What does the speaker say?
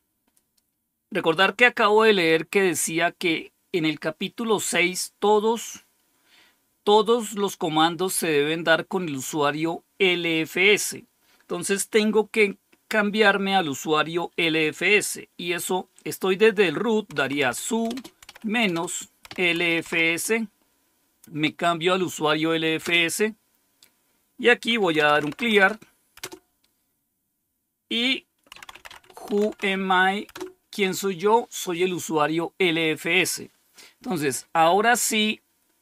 Recordar que acabo de leer que decía que en el capítulo 6 todos los comandos se deben dar con el usuario LFS. Entonces tengo que cambiarme al usuario LFS y eso estoy desde el root, daría su menos LFS, me cambio al usuario LFS y aquí voy a dar un clear y who am I, ¿quién soy yo? Soy el usuario LFS. Entonces ahora sí